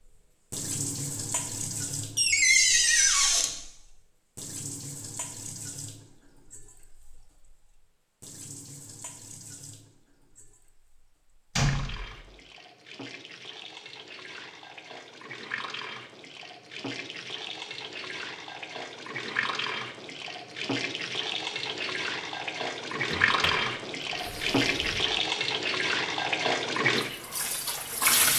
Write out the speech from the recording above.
(no speech)